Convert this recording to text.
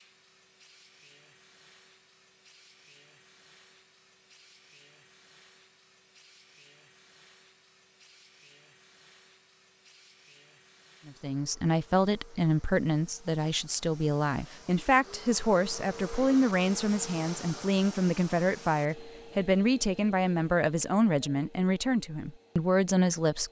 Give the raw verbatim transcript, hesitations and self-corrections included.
Yeah, yeah, yeah, yeah, yeah, yeah. Of things, and I felt it an impertinence that I should still be alive. In fact, his horse, after pulling the reins from his hands and fleeing from the Confederate fire, had been retaken by a member of his own regiment and returned to him. The words on his lips